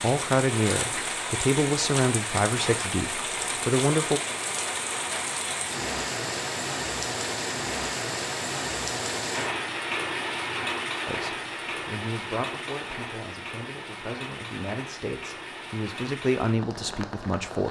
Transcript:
all crowded near it. The table was surrounded 5 or 6 deep, with a wonderful when he was brought before the people as a candidate for President of the United States, he was physically unable to speak with much force.